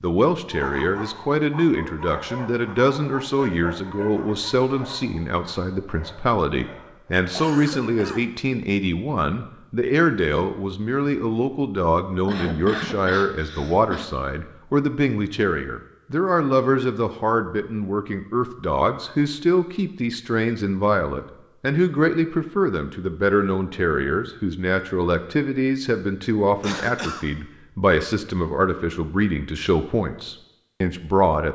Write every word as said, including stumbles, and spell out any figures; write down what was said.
The Welsh Terrier is quite a new introduction that a dozen or so years ago was seldom seen outside the Principality, and so recently as eighteen eighty-one, the Airedale was merely a local dog known in Yorkshire as the Waterside or the Bingley Terrier. There are lovers of the hard-bitten working earth dogs who still keep these strains inviolate, and who greatly prefer them to the better-known terriers whose natural activities have been too often atrophied by a system of artificial breeding to show points. Inch broad at